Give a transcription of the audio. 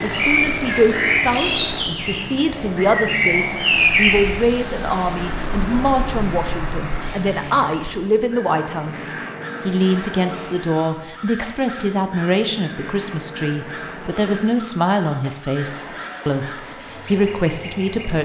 As soon as we go south and secede from the other states, we will raise an army and march on Washington, and then I shall live in the White House. He leaned against the door and expressed his admiration of the Christmas tree, but there was no smile on his face. He requested me to purchase